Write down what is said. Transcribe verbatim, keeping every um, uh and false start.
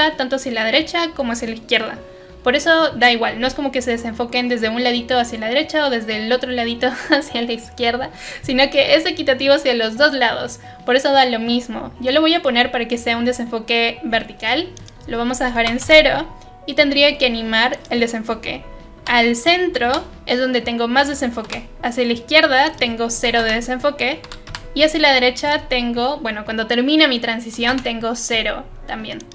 tanto hacia la derecha como hacia la izquierda. Por eso da igual, no es como que se desenfoquen desde un ladito hacia la derecha o desde el otro ladito hacia la izquierda, sino que es equitativo hacia los dos lados, por eso da lo mismo. Yo lo voy a poner para que sea un desenfoque vertical, lo vamos a dejar en cero y tendría que animar el desenfoque. Al centro es donde tengo más desenfoque, hacia la izquierda tengo cero de desenfoque y hacia la derecha tengo, bueno, cuando termina mi transición tengo cero también.